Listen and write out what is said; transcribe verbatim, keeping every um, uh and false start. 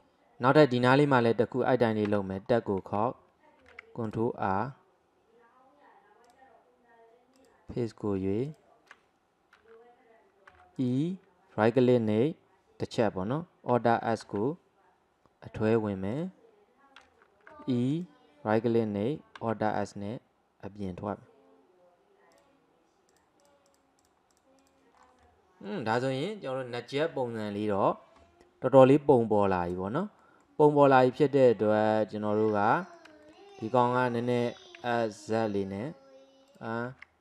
နောက်တဲ့ဒီနားလေးမှာလည်းတစ်ခုအိုက်တိုင်းလေးလုပ်မယ်တက်ကိုခောက် control R paste ကို၍ E right click နဲ့တစ်ချက်ပေါ့နော် order S ကိုအထွဲဝင်မယ် E right click နဲ့ order S နဲ့အပြင်ထွက်อืมဒါဆိုရင်ကျွန်တော်တို့နှစ်ချက်ပုံစံလေးတော့တော်တော်လေးပုံပေါ်လာပြီပေါ့နော်ပုံပေါ်လာပြီဖြစ်တဲ့အတွက်ကျွန်တော်တို့ကဒီကောင်ကနည်းနည်း Z လေးနဲ့အာ